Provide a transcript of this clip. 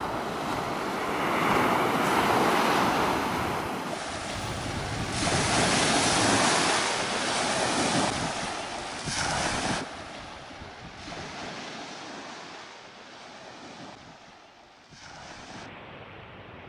(no speech)